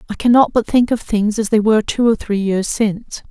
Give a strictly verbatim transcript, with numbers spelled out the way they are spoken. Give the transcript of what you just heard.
I cannot but think of things as they were two or three years since.